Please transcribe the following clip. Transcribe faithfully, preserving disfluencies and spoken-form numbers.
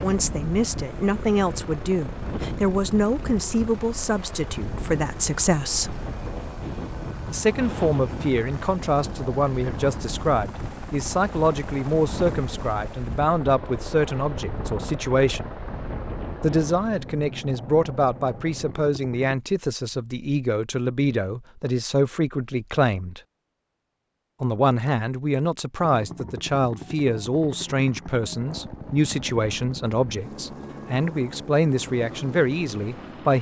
Once they missed it, nothing else would do. There was no conceivable substitute for that success. The second form of fear, in contrast to the one we have just described, is psychologically more circumscribed and bound up with certain objects or situation. The desired connection is brought about by presupposing the antithesis of the ego to libido that is so frequently claimed. On the one hand, we are not surprised that the child fears all strange persons, new situations, and objects, and we explain this reaction very easily by